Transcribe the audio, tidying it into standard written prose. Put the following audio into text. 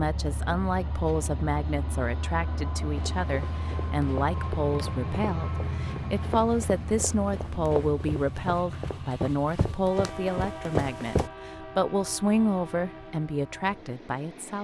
much as unlike poles of magnets are attracted to each other and like poles repelled, it follows that this north pole will be repelled by the north pole of the electromagnet, but will swing over and be attracted by its south